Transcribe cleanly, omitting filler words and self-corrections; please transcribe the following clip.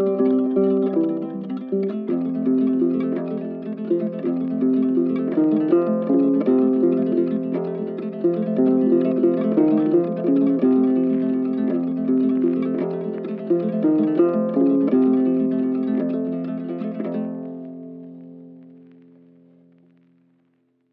(no speech)